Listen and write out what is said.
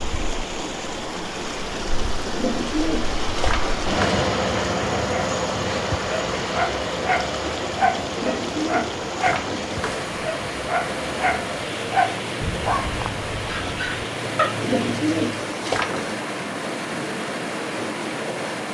(no speech)